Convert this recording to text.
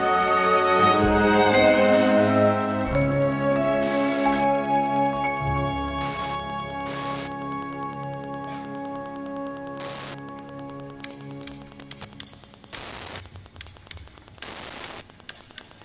(no speech)